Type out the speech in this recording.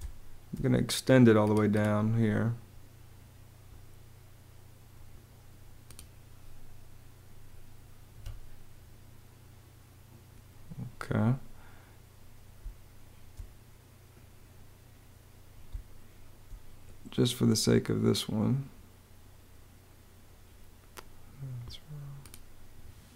I'm going to extend it all the way down here. Okay. Just for the sake of this one.